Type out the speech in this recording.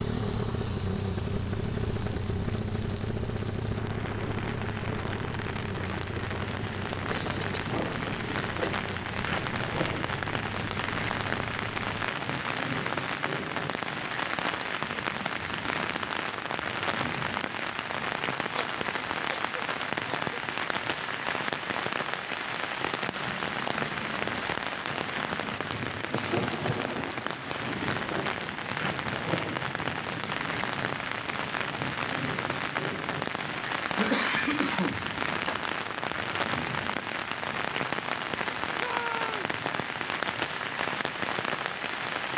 (no speech)